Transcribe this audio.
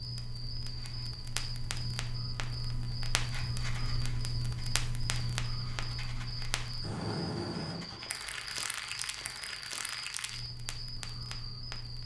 (no speech)